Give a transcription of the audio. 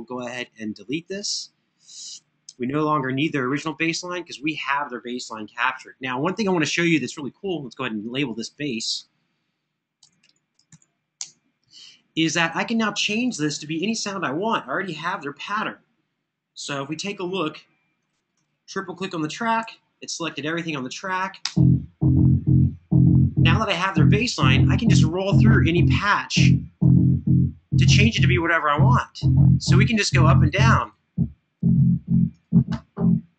We'll go ahead and delete this. We no longer need their original baseline because we have their baseline captured. Now, one thing I want to show you that's really cool, let's go ahead and label this base, is that I can now change this to be any sound I want. I already have their pattern. So if we take a look, triple click on the track, it selected everything on the track. Now that I have their baseline, I can just roll through any patch to change it to be whatever I want. So we can just go up and down.